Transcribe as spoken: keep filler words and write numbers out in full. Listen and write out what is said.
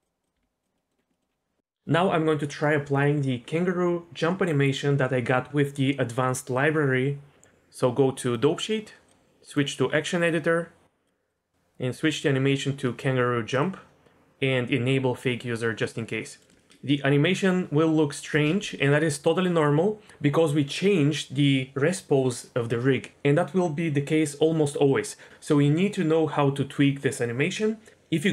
Now I'm going to try applying the kangaroo jump animation that I got with the advanced library. So go to Dope Sheet, switch to Action Editor, and switch the animation to kangaroo jump, and enable fake user just in case. The animation will look strange, and that is totally normal because we changed the rest pose of the rig, and that will be the case almost always. So we need to know how to tweak this animation. If you